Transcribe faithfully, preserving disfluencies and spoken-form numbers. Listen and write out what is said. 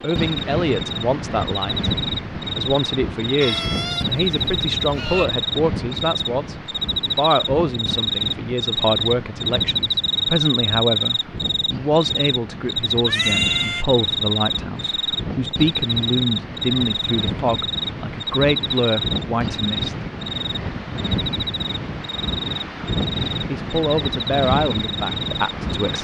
Irving Elliott wants that light, has wanted it for years, and he's a pretty strong pull at headquarters, that's what. Barr owes him something for years of hard work at elections. Presently, however, he was able to grip his oars again and pull for the lighthouse, whose beacon loomed dimly through the fog like a great blur of white mist. His pull over to Bear Island and back apt to